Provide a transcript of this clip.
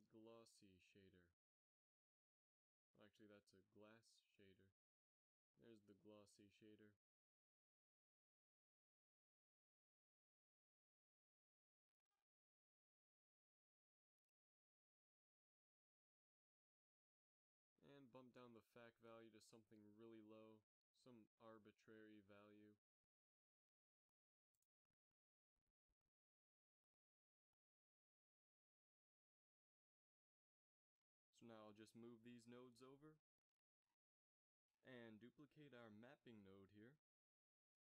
glossy shader. Actually, that's a glass shader. There's the glossy shader. And bump down the FAC value to something really low, some arbitrary value. So now I'll just move these nodes over and duplicate our mapping node here.